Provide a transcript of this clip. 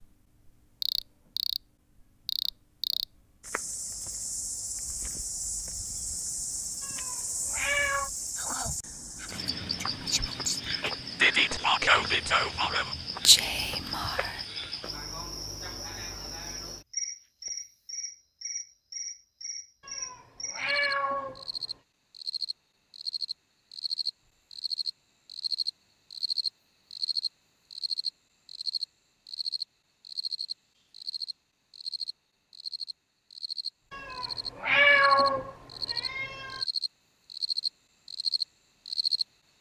(no speech)